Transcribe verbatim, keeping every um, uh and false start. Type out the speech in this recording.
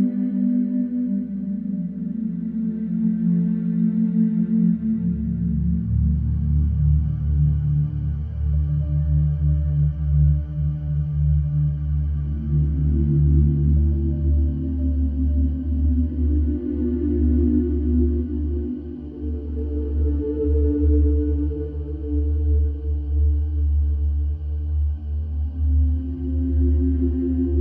(no speech)